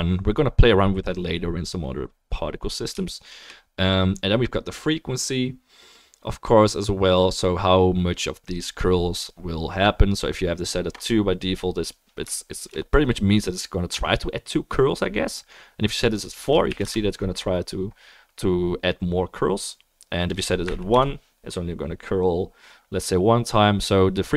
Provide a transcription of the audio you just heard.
and we're going to play around with that later in some other particle systems. And then we've got the frequency, of course, as well. So how much of these curls will happen. So if you have this set at 2 by default, it pretty much means that it's going to try to add 2 curls, I guess. And if you set this at 4, you can see that it's going to try to add more curls. And if you set it at 1, it's only going to curl, let's say, 1 time. So the